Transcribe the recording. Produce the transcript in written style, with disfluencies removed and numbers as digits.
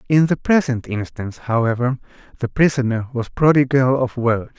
In the present instance, however, the prisoner was prodigal of wealth.